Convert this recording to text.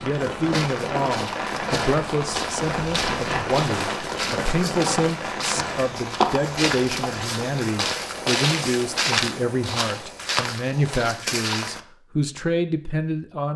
Yet a feeling of awe, a breathless sentiment of wonder, a painful sense of the degradation of humanity was introduced into every heart. Manufacturers whose trade depended on